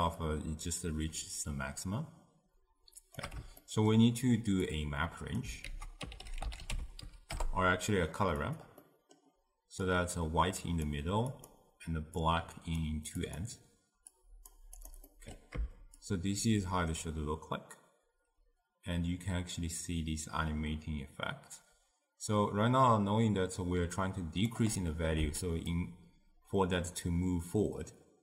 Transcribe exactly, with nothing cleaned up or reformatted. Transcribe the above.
of uh, it just reaches the maximum. Okay. So we need to do a map range, or actually a color ramp. So that's a white in the middle and the black in two ends. Okay. So this is how it should look like. And you can actually see this animating effect. So right now, knowing that we're trying to decrease in the value, so in for that to move forward,